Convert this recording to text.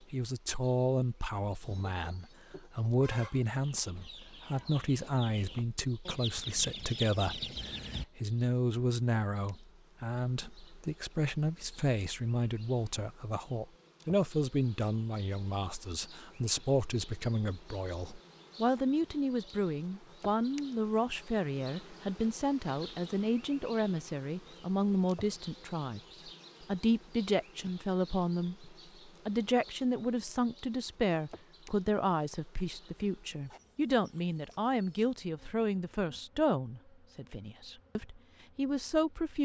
He was a tall and powerful man, and would have been handsome had not his eyes been too closely set together. His nose was narrow, and the expression of his face reminded Walter of a hawk. "Enough has been done, my young masters, and the sport is becoming a broil." While the mutiny was brewing, one La Roche-Ferrier had been sent out as an agent or emissary among the more distant tribes. A deep dejection fell upon them, a dejection that would have sunk to despair could their eyes have pierced the future. "You don't mean that I am guilty of throwing the first stone?" said Phineas. He was so profuse